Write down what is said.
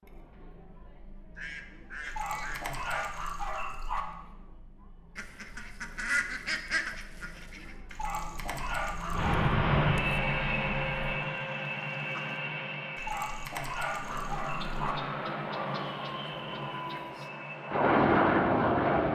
(no speech)